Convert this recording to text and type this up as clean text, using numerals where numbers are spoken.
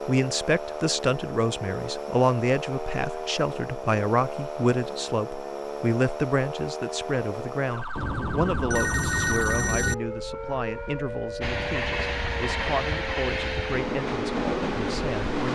We inspect the stunted rosemaries along the edge of a path sheltered by a rocky, wooded slope. We lift the branches that spread over the ground. One of the locusts, whereof I renew the supply at intervals in the cages, is caught in the cords of the great entrance hall in the sand.